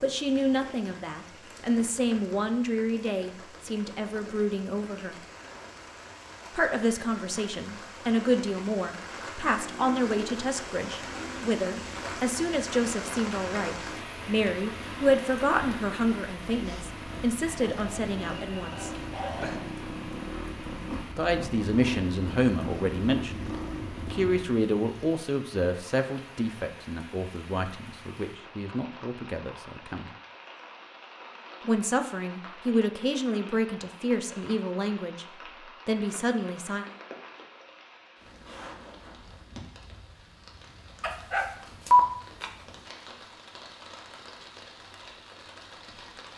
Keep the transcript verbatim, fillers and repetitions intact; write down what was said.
But she knew nothing of that, and the same one dreary day seemed ever brooding over her. Part of this conversation, and a good deal more, passed on their way to Tuskbridge, whither, as soon as Joseph seemed all right, Mary, who had forgotten her hunger and faintness, insisted on setting out at once. Besides these omissions in Homer already mentioned, the curious reader will also observe several defects in that author's writings with which he is not altogether self-acquainted. When suffering, he would occasionally break into fierce and evil language, then be suddenly silent.